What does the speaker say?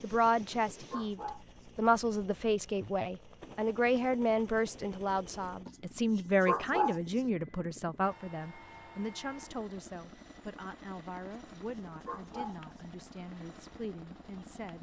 The broad chest heaved, the muscles of the face gave way, and the gray-haired man burst into loud sobs. It seemed very kind of a junior to put herself out for them, and the chums told her so, but Aunt Alvirah would not or did not understand Ruth's pleading, and said,